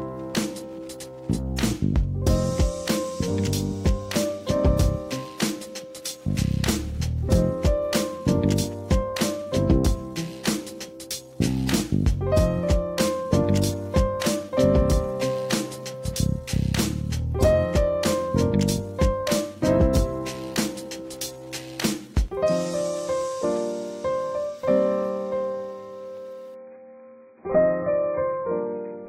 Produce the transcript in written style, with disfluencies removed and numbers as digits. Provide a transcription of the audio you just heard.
(no speech)